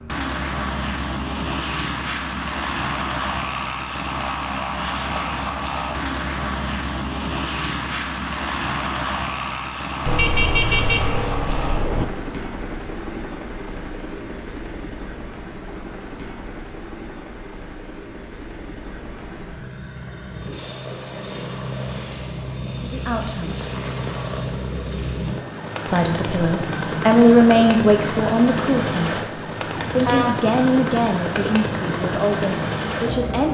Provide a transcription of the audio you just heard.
Outhouse. Side of the pillow, Emily remained wakeful on the cool side, thinking again and again of the interview with Olga, which had ended